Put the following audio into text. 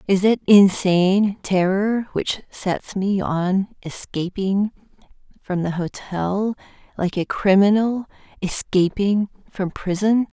Is it insane terror which sets me on escaping from the hotel like a criminal escaping from prison?